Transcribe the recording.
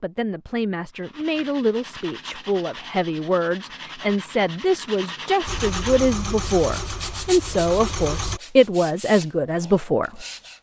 But then the Playmaster made a little speech full of heavy words and said this was just as good as before. And so, of course, it was as good as before.